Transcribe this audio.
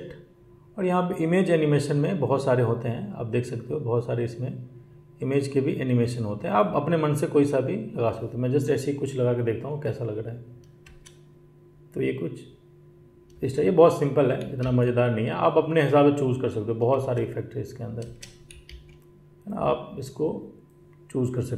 और यहाँ पे इमेज एनिमेशन में बहुत सारे होते हैं, आप देख सकते हो बहुत सारे इसमें इमेज के भी एनिमेशन होते हैं। आप अपने मन से कोई सा भी लगा सकते हो। मैं जस्ट ऐसे ही कुछ लगा के देखता हूँ कैसा लग रहा है। तो ये कुछ इस टाइप, ये बहुत सिंपल है, इतना मज़ेदार नहीं है। आप अपने हिसाब से चूज़ कर सकते हो, बहुत सारे इफेक्ट है इसके अंदर, है ना, आप इसको चूज़ कर सकते हो।